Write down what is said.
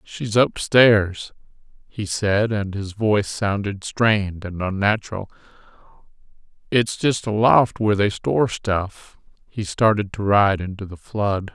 "She's upstairs," he said, and his voice sounded strained and unnatural. "It's just a loft where they store stuff." He started to ride into the flood.